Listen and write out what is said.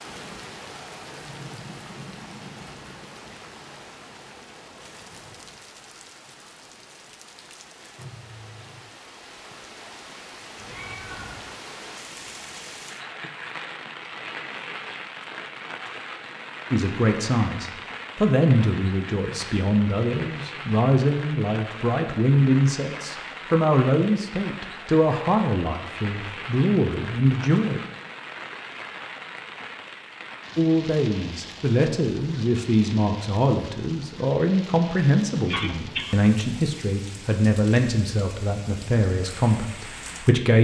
He's of great size, for then do we rejoice beyond others, rising like bright winged insects from our low estate to a higher life of glory and joy. All days, the letters, if these marks are letters, are incomprehensible to me. In ancient history had never lent himself to that nefarious compact, which gave